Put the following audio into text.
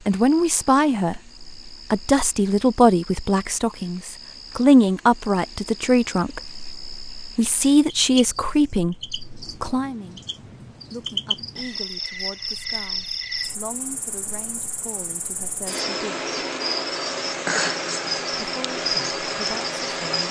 and when we spy her, a dusty little body with black stockings, clinging upright to the tree trunk, we see that she is creeping, climbing, looking up eagerly towards the sky, longing for the rain to fall into her thirsty beak.